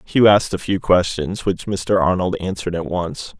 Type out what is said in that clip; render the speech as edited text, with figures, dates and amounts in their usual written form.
Hugh asked a few questions, which Mr. Arnold answered at once.